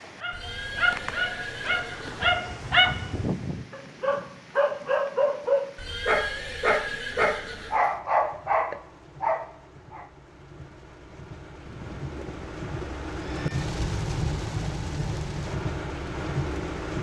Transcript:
(no speech)